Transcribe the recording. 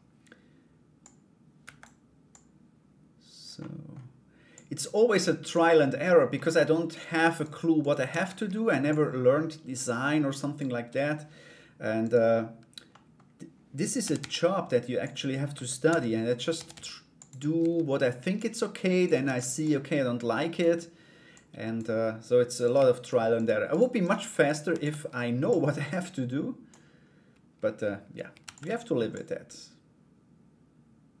So it's always a trial and error because I don't have a clue what I have to do. I never learned design or something like that. And this is a job that you actually have to study, and I just do what I think it's okay, then I see, okay, I don't like it. And so it's a lot of trial and error. I would be much faster if I know what I have to do. But yeah, we have to live with that.